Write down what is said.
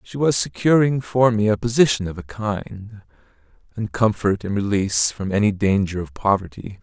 She was securing for me a position of a kind, and comfort and release from any danger of poverty.